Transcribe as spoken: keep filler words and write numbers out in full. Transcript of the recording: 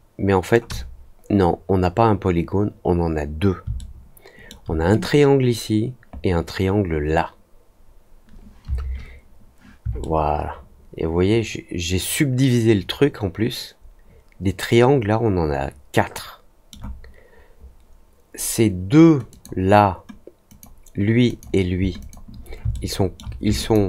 Mais en fait, non, on n'a pas un polygone, on en a deux. On a un triangle ici et un triangle là. Voilà. Et vous voyez, j'ai subdivisé le truc en plus. Des triangles, là, on en a quatre. Ces deux là, lui et lui, ils sont, ils sont